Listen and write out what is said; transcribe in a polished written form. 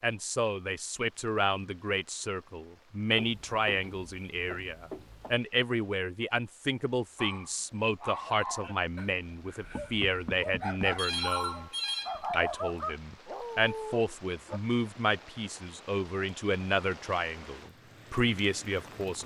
And so they swept around the great circle, many triangles in area. And everywhere the unthinkable thing smote the hearts of my men with a fear they had never known. I told them, and forthwith moved my pieces over into another triangle, previously of course